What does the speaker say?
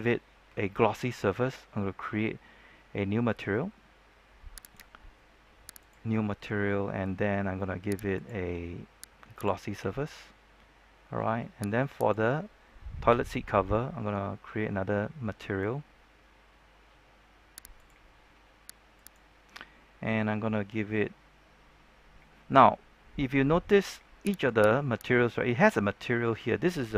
it a glossy surface. I'm going to create a new material, and then I'm going to give it a glossy surface. Alright, and then for the toilet seat cover, I'm going to create another material, and I'm going to give it. Now if you notice each of the materials, right, it has a material here. This is